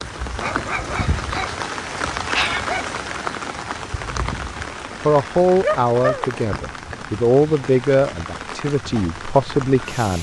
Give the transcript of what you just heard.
For a whole hour together, with all the vigour and activity you possibly can,